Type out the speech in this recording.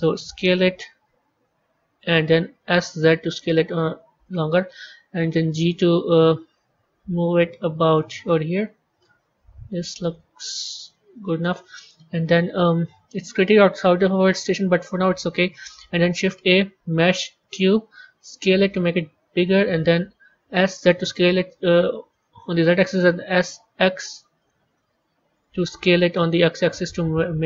So scale it, and then SZ to scale it longer, and then G to move it about over here. This looks good enough, and then it's pretty outside of our station, but for now it's okay. And then Shift A, mesh cube, scale it to make it bigger, and then SZ to scale it on the Z axis, and SX to scale it on the X axis to make